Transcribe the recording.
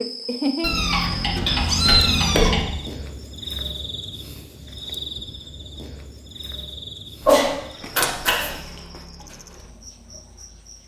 (no speech)